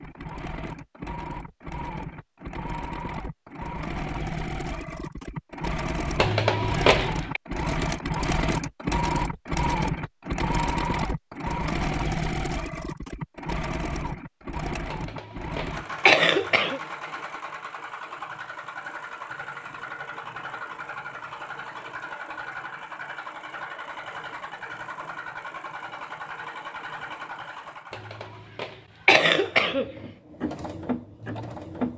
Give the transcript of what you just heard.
(no speech)